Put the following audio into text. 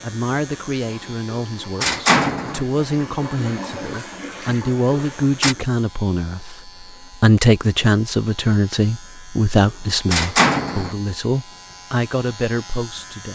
admire the Creator and all his works, to us incomprehensible, and do all the good you can upon earth, and take the chance of eternity without dismay. Hold a little, I got a better post today.